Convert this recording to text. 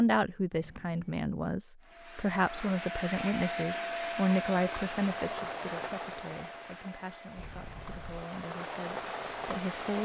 found out who this kind man was. Perhaps one of the present witnesses, or Nikolai Parfenovitch's little secretary, had compassionately thought to put a pillow under his head, but his whole